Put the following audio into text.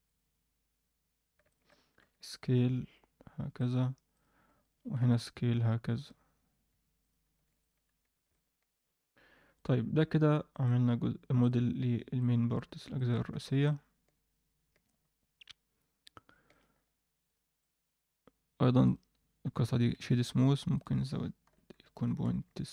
سكيل هكذا، وهنا سكيل هكذا. طيب ده كده عملنا جزء موديل للمين بارتس، الأجزاء الرئيسية. أيضا القطعة دي شيد سموث، ممكن نزود يكون 0.6